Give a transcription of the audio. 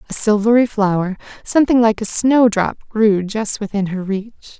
A silvery flower, something like a snowdrop, grew just within her reach.